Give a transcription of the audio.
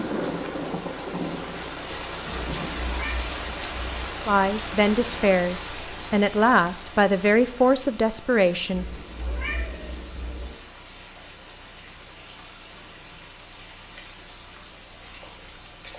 Flies, then despairs, and at last, by the very force of desperation,